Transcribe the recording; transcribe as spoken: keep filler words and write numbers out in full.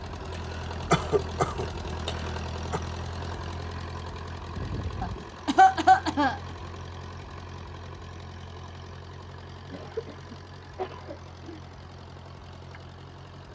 (no speech)